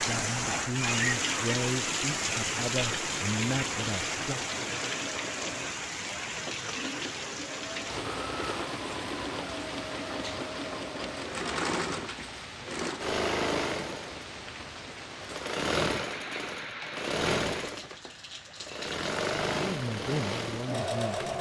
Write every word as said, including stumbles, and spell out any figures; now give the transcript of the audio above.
Some men grow each other and met with a flock.